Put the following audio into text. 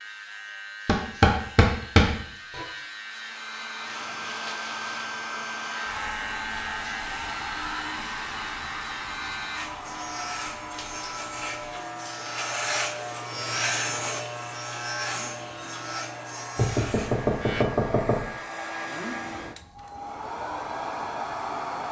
(no speech)